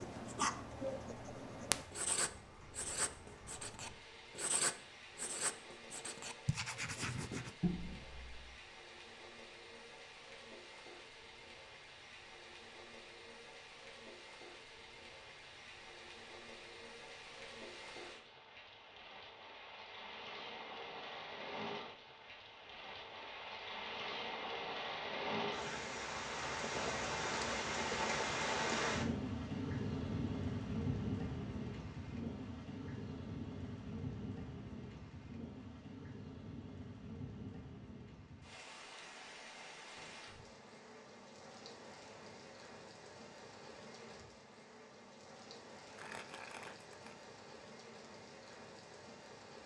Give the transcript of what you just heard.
(no speech)